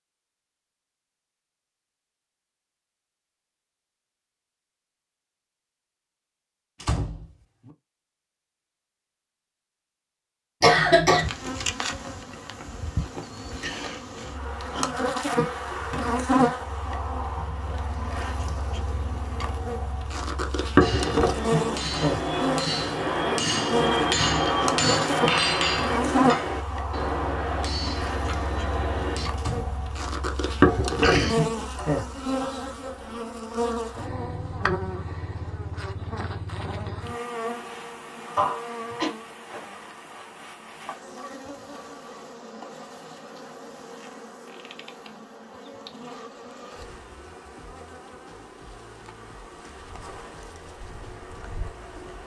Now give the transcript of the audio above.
(no speech)